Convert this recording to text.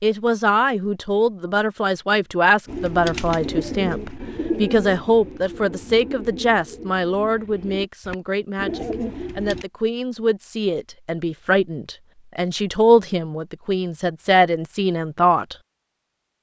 It was I who told the butterfly's wife to ask the butterfly to stamp, because I hoped that for the sake of the jest my lord would make some great magic, and that the queens would see it and be frightened." And she told him what the queens had said and seen and thought.